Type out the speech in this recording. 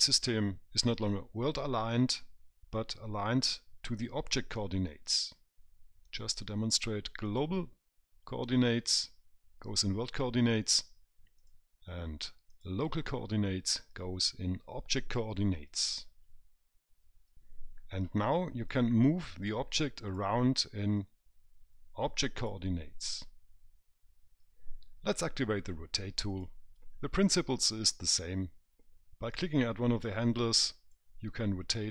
system is not longer world aligned, but aligned to the object coordinates. Just to demonstrate, global coordinates goes in world coordinates and local coordinates goes in object coordinates. And now you can move the object around in object coordinates. Let's activate the rotate tool. The principle is the same. By clicking at one of the handlers, you can rotate